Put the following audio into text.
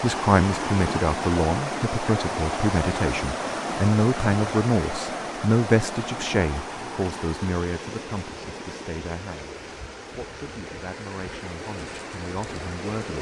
This crime was committed after long, hypocritical premeditation, and no pang of remorse, no vestige of shame, caused those myriads of accomplices to stay their hand. What tribute of admiration and homage can we offer him worthily?